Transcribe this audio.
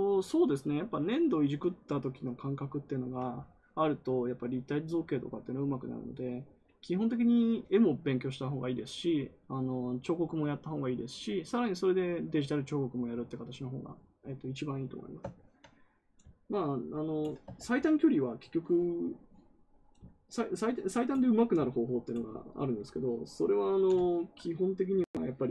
そうですね、やっぱ粘土をいじくった時の感覚っていうのがあると、やっぱり立体造形とかっていうのが上手くなるので、基本的に絵も勉強した方がいいですし、彫刻もやった方がいいですし、さらにそれでデジタル彫刻もやるって形の方が、一番いいと思います。まあ、最短距離は結局、最短で上手くなる方法っていうのがあるんですけど、それは基本的にはやっぱり